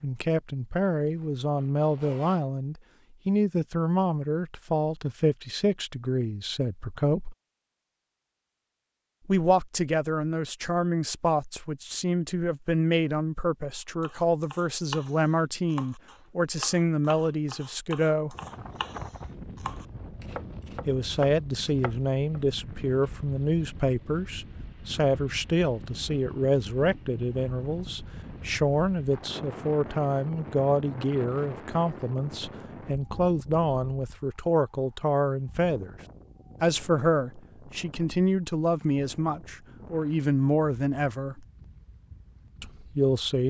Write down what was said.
When Captain Parry was on Melville Island he knew the thermometer to fall to 56 degrees," said Procope. "We walked together in those charming spots which seemed to have been made on purpose to recall the verses of Lamartine, or to sing the melodies of Scudo." It was sad to see his name disappear from the newspapers, sadder still to see it resurrected at intervals, shorn of its aforetime gaudy gear of compliments and clothed on with rhetorical tar and feathers. As for her, she continued to love me as much, or even more than ever. "You'll see.